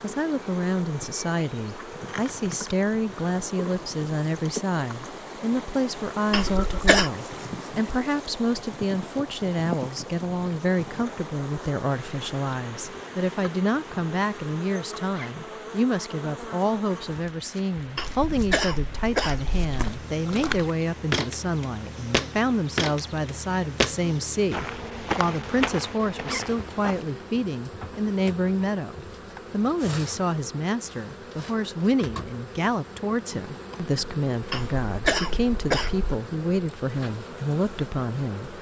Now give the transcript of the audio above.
As I look around in society, I see starry, glassy ellipses on every side, in the place where eyes ought to grow, and perhaps most of the unfortunate owls get along very comfortably with their artificial eyes. But if I do not come back in a year's time, you must give up all hopes of ever seeing me. Holding each other tight by the hand, they made their way up into the sunlight, and found themselves by the side of the same sea, while the prince's horse was still quietly feeding in the neighbouring meadow. The moment he saw his master, the horse whinnied and galloped towards him. This command from God, he came to the people who waited for him and looked upon him.